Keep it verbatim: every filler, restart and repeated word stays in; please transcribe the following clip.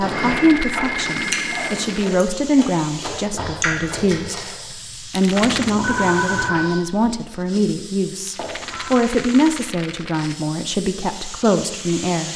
Have coffee in perfection, it should be roasted and ground just before it is used, and more should not be ground at a time than is wanted for immediate use, or if it be necessary to grind more, it should be kept closed from the air.